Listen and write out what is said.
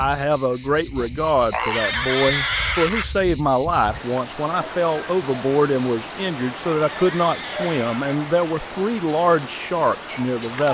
I have a great regard for that boy, for he saved my life once when I fell overboard and was injured so that I could not swim, and there were 3 large sharks near the vessel.